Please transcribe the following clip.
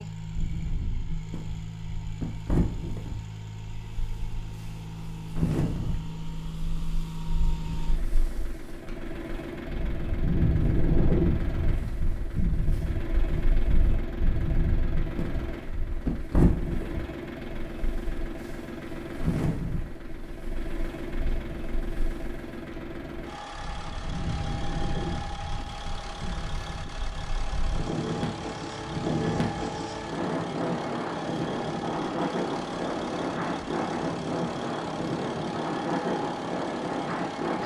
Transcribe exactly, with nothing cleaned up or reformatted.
(no speech)